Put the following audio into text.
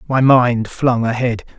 My mind flung ahead,